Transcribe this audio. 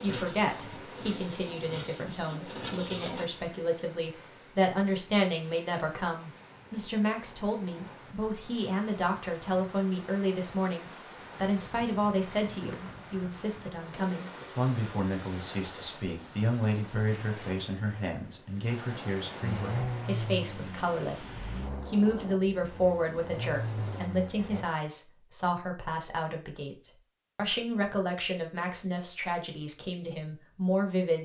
You forget, he continued in a different tone, looking at her speculatively, that understanding may never come. Mr. Max told me, both he and the doctor telephoned me early this morning, that in spite of all they said to you, you insisted on coming. Long before Nicholas ceased to speak, the young lady buried her face in her hands and gave her tears free way. His face was colorless. He moved the lever forward with a jerk, and lifting his eyes, saw her pass out of the gate. Crushing recollection of Max Neff's tragedies came to him, more vivid